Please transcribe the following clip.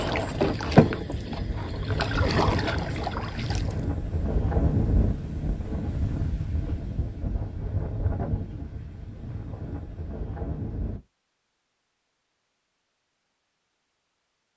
(no speech)